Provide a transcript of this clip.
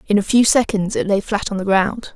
In a few seconds it lay flat on the ground.